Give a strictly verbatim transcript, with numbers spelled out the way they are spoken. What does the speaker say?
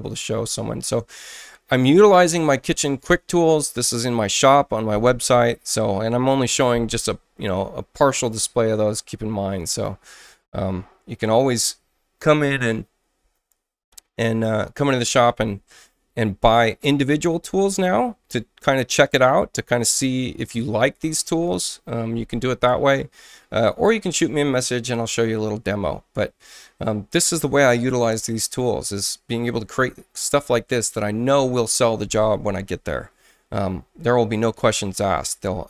able to show someone. So I'm utilizing my kitchen quick tools. This is in my shop on my website. So, and I'm only showing just a, you know, a partial display of those, keep in mind. So um, you can always come in and, and uh, come into the shop and, and buy individual tools now to kind of check it out, to kind of see if you like these tools. Um, you can do it that way. Uh, or you can shoot me a message and I'll show you a little demo. But um, this is the way I utilize these tools, is being able to create stuff like this that I know will sell the job when I get there. Um, there will be no questions asked. They'll,